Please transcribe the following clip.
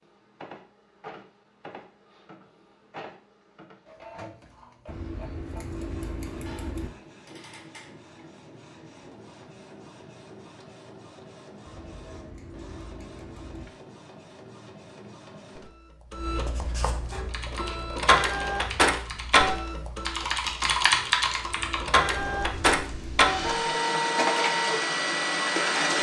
(no speech)